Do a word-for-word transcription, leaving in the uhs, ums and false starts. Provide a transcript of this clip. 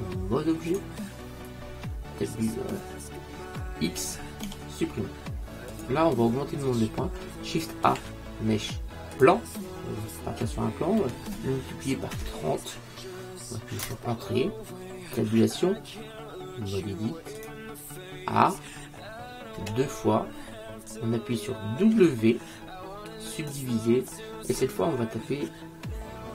un nouvel objet, tel que X, supprimer. Là, on va augmenter le nombre de points. Shift A, mèche, plan. On va partir sur un plan, on va le multiplier par trente. On va appuyer sur entrée, tabulation, mode edit, A, deux fois. On appuie sur W, subdiviser, et cette fois on va taper